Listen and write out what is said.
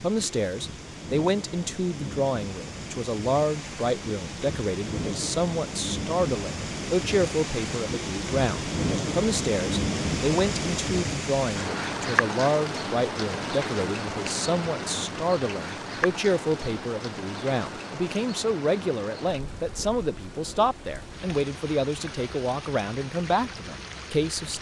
From the stairs, they went into the drawing room, which was a large, bright room decorated with a somewhat startling, though cheerful paper of a blue ground. From the stairs, they went into the drawing room, which was a large, bright room decorated with a somewhat startling, though cheerful paper of a blue ground. It became so regular at length that some of the people stopped there and waited for the others to take a walk around and come back to them. Case of